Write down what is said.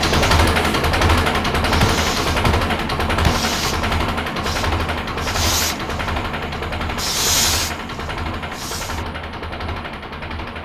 (no speech)